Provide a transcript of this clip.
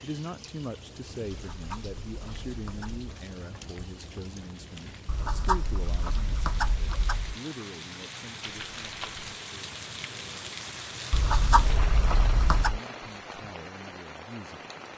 It is not too much to say for him that he ushered in a new era for his chosen instrument, spiritualizing its people, liberating it from traditional technical paradigms, and establishing it as an independent power in the world of music.